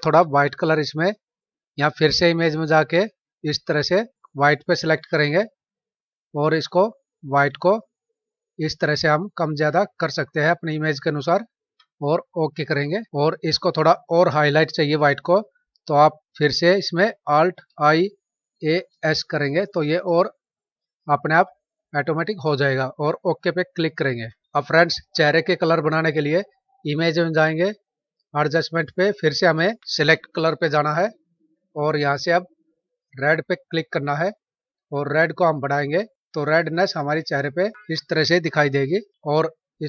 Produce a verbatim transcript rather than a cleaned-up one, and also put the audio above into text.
थोड़ा white colour इसमें, यहाँ फिर से इमेज में जाके इस तरह से वाइट पे सिलेक्ट करेंगे और इसको वाइट को इस तरह से हम कम ज़्यादा कर सकते हैं अपनी इमेज के अनुसार और ओके करेंगे। और इसको थोड़ा और हाईलाइट चाहिए वाइट को, तो आप फिर से इसमें आल्ट आई ए एस करेंगे तो ये और अपने आप ऑटोमेटिक हो जाएगा और ओके पे क्लिक करेंगे। अब फ्रेंड्स चेहरे के कलर बनाने के लिए इमेज में जाएंगे, एडजस्टमेंट पे फिर से हमें सिलेक्ट कलर पे जाना है और यहाँ से अब रेड पे क्लिक करना है और रेड को हम बढ़ाएंगे तो रेडनेस हमारी चेहरे पे इस तरह से दिखाई देगी और